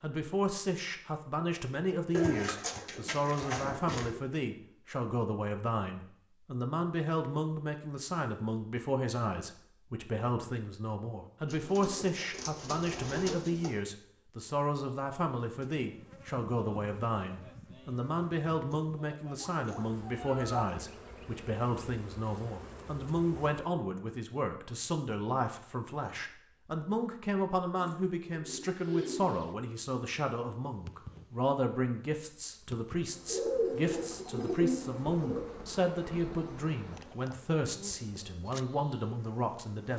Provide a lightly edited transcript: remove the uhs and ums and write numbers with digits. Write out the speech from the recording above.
And before Sish hath banished many of the years, the sorrows of thy family for thee shall go the way of thine. And the man beheld Mung making the sign of Mung before his eyes, which beheld things no more. And before Sish hath banished many of the years, the sorrows of thy family for thee shall go the way of thine. And the man beheld Mung making the sign of Mung before his eyes, which beheld things no more. And Mung went onward with his work to sunder life from flesh. And Mung came upon a man who became stricken with sorrow when he saw the shadow of Mung. Rather bring gifts to the priests of Mung. Said that he had but dreamed, when thirst seized him while he wandered among the rocks in the desert.